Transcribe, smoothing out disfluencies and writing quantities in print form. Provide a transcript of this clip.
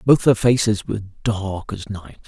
Both their faces were dark as night.